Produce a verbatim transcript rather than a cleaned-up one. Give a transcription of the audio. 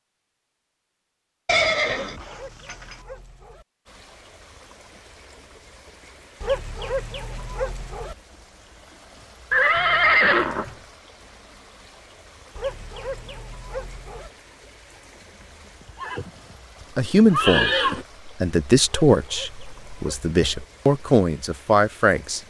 A human form, and that this torch was the bishop. Four coins of five francs